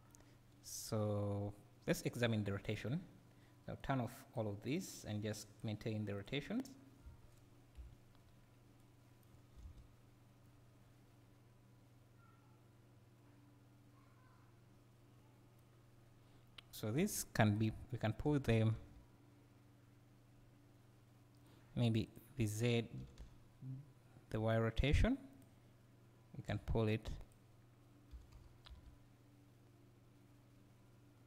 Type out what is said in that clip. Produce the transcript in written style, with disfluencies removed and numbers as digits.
So let's examine the rotation. I'll turn off all of this and just maintain the rotations. So this can be, we can put them maybe the Z, the Y rotation, we can pull it